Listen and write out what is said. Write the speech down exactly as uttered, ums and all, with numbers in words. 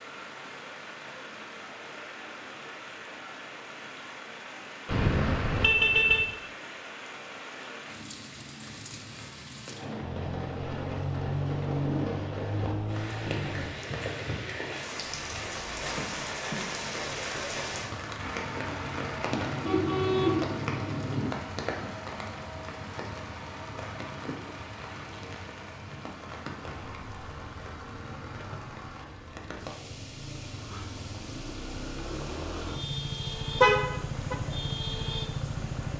(no speech)